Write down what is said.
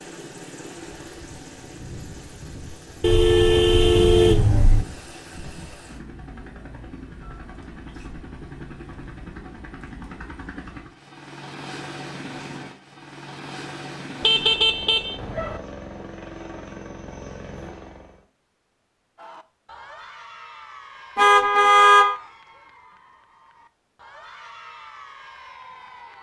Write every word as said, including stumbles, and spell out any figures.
(no speech)